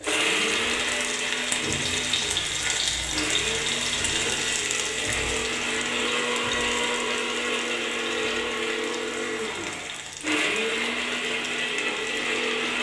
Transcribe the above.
(no speech)